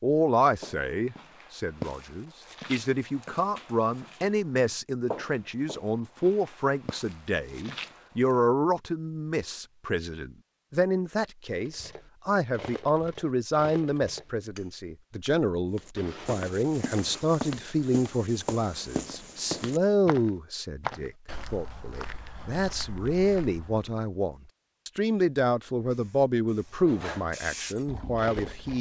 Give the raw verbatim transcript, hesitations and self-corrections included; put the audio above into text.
"All I say," said Rogers, "is that if you can't run any mess in the trenches on four francs a day, you're a rotten mess president." "Then in that case, I have the honor to resign the mess presidency." The general looked inquiring and started feeling for his glasses. "Slow," said Dick, thoughtfully. "That's really what I want." Extremely doubtful whether Bobby will approve of my action, while if he